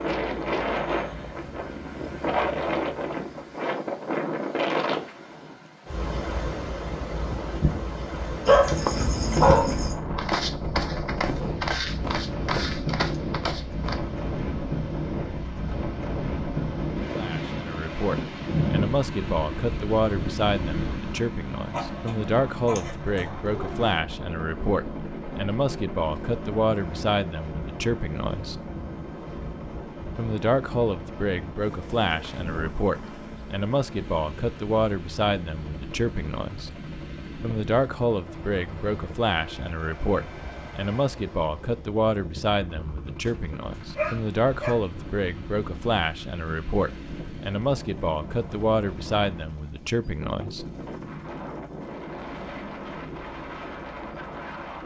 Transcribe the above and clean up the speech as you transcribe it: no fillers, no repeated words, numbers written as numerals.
And a musket ball cut the water beside them with a chirping noise. From the dark hull of the brig broke a flash and a report, and a musket ball cut the water beside them with a chirping noise. From the dark hull of the brig broke a flash and a report, and a musket ball cut the water beside them with a chirping noise. From the dark hull of the brig broke a flash and a report, and a musket ball cut the water beside them with a chirping noise. From the dark hull of the brig broke a flash and a report, and a musket ball cut the water beside them with a chirping noise.